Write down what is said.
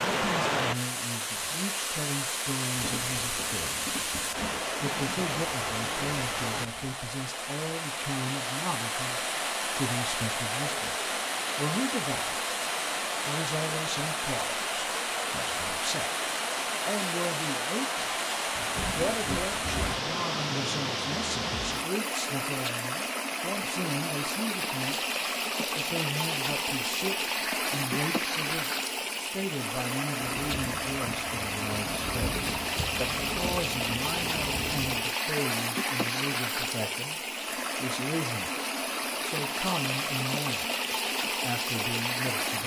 Each telling stories of his experience. It was so difficult for them that they possessed all the terms and novelties to their respective listeners. For who developed, there was always some cause, just like upset, and will be eight. Whatever direction allowing themselves messages, eights that they are, once in, they seem to think that they have but to sit and wait for the stated by one of the leading theorists of the world space, that the cause of 9 out of 10 of the failures in the legal profession is laziness, so common in men after being admitted to